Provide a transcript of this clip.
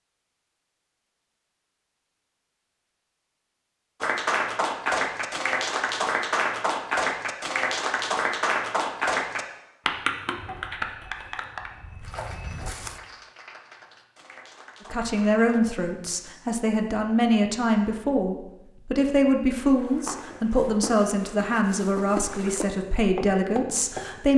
Cutting their own throats, as they had done many a time before. But if they would be fools, and put themselves into the hands of a rascally set of paid delegates, they